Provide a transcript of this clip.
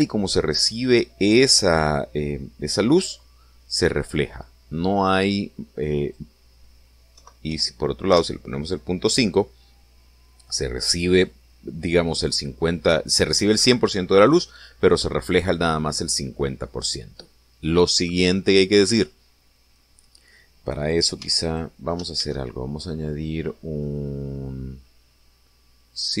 y como se recibe esa luz, se refleja. No hay... y si por otro lado, si le ponemos el punto 5, se recibe, digamos, se recibe el 100% de la luz, pero se refleja nada más el 50%. Lo siguiente que hay que decir, para eso quizá vamos a hacer algo, vamos a añadir un